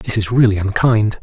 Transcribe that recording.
This is really unkind.